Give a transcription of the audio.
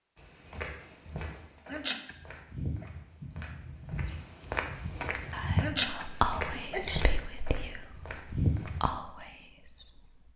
I will always be with you. Always.